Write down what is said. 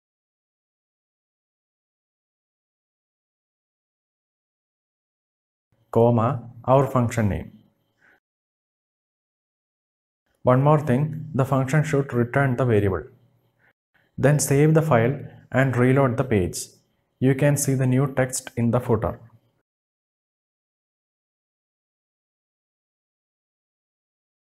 comma, our function name. One more thing, the function should return the variable. Then save the file and reload the page. You can see the new text in the footer.